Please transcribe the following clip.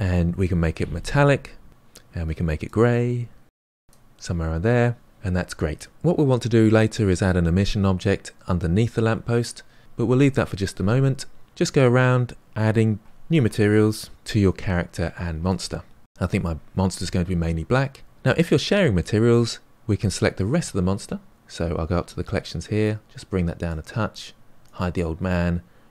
and we can make it metallic, and we can make it grey, somewhere around there, and that's great. What we'll want to do later is add an emission object underneath the lamppost, but we'll leave that for just a moment. Just go around adding new materials to your character and monster. I think my monster is going to be mainly black. Now if you're sharing materials, we can select the rest of the monster. So I'll go up to the collections here, just bring that down a touch, hide the old man,